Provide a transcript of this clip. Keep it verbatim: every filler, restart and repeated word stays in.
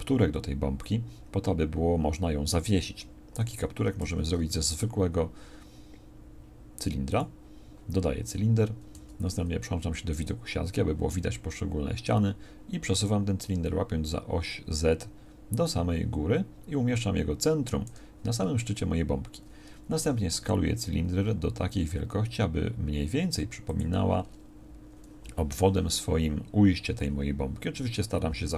kapturek do tej bombki, po to, aby było można ją zawiesić. Taki kapturek możemy zrobić ze zwykłego cylindra. Dodaję cylinder, następnie przełączam się do widoku siatki, aby było widać poszczególne ściany i przesuwam ten cylinder, łapiąc za oś Z do samej góry i umieszczam jego centrum na samym szczycie mojej bombki. Następnie skaluję cylinder do takiej wielkości, aby mniej więcej przypominała obwodem swoim ujście tej mojej bombki. Oczywiście staram się